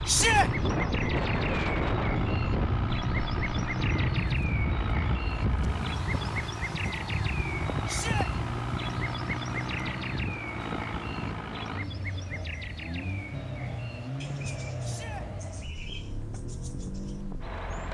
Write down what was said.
Shit!